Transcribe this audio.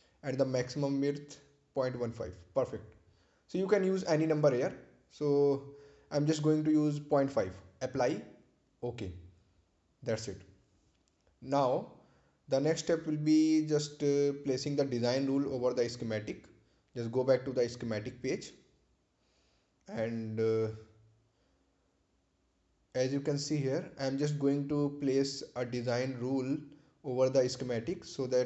and the maximum width 0.15. Perfect. So you can use any number here. So I'm just going to use 0.5. Apply. Okay. That's it. Now the next step will be just placing the design rule over the schematic. Just go back to the schematic page, and as you can see here, I am just going to place a design rule over the schematic so that